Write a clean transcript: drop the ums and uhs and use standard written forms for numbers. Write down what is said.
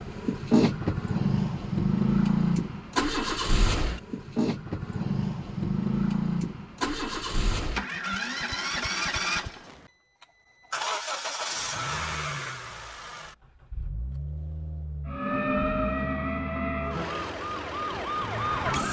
(no speech)